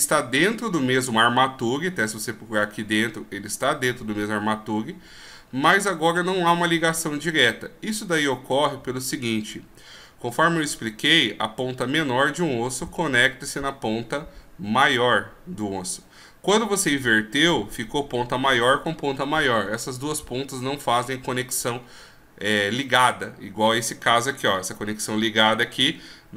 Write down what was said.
está dentro do mesmo Armatug, até se você procurar aqui dentro, ele está dentro do mesmo Armatug, mas agora não há uma ligação direta. Isso daí ocorre pelo seguinte: conforme eu expliquei, a ponta menor de um osso conecta-se na ponta maior do osso. Quando você inverteu, ficou ponta maior com ponta maior. Essas duas pontas não fazem conexão ligada, igual esse caso aqui, ó. Essa conexão ligada aqui